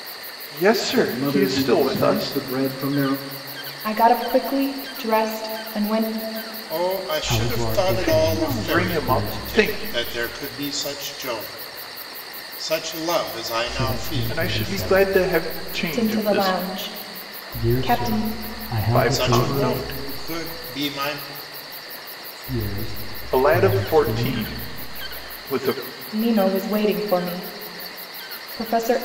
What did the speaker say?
Yes, sir. He is still with us. The bread from there. I got up quickly, dressed, and went. Oh, I should have thought it all of bring him up. Think that there could be such joy, such love as I now feel. And I should be glad to have changed into the lounge. Dear Captain, I have such a note could be my years. A lad of 14 with a... Nemo was waiting for me. Professor